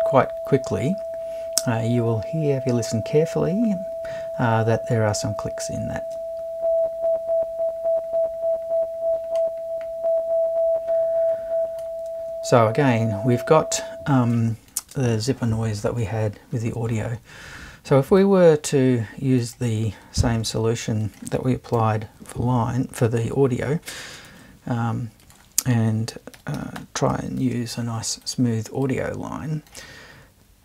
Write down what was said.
quite quickly, you will hear, if you listen carefully, that there are some clicks in that. So again, we've got the zipper noise that we had with the audio. So if we were to use the same solution that we applied for the audio, and try and use a nice smooth audio line,